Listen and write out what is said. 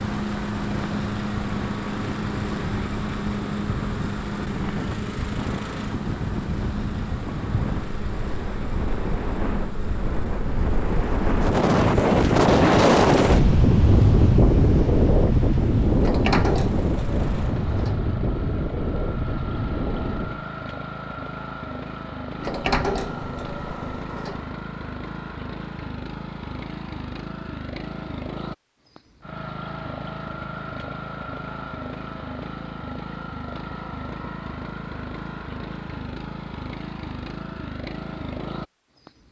(no speech)